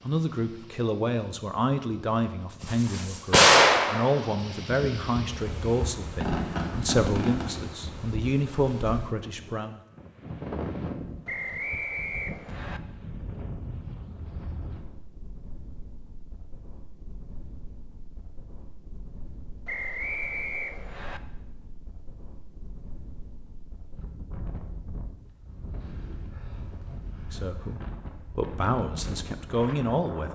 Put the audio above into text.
Another group of killer whales were idly diving off the penguin rookery, an old one with a very high straight dorsal fin and several youngsters under uniform dark reddish brown. Circle. But Bowers has kept going in all weather.